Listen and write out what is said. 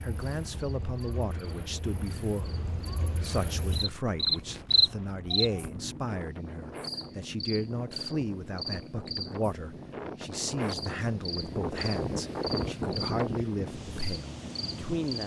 Her glance fell upon the water which stood before her. Such was the fright which Thénardier inspired in her, that she dared not flee without that bucket of water. She seized the handle with both hands. She could hardly lift the pail. Between them,